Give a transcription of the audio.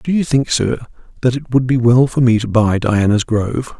Do you think, sir, that it would be well for me to buy Diana's Grove?